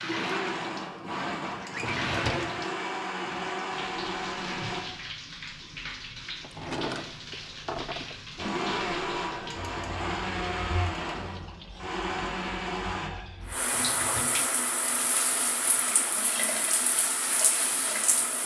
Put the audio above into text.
(no speech)